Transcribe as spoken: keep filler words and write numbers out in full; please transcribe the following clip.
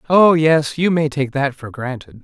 Oh yes, you may take that for granted.